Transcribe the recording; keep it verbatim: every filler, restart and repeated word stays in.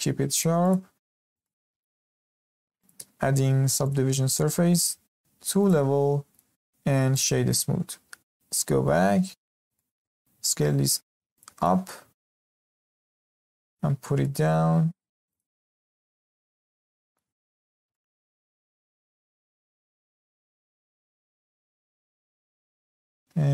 keep it sharp, adding subdivision surface, two level, and shade smooth. Let's go back, scale this up, and put it down.